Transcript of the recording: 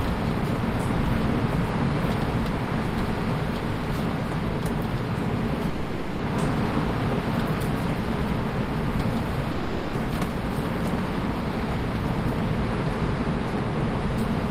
(no speech)